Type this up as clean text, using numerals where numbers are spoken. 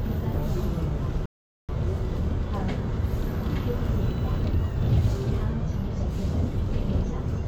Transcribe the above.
(no speech)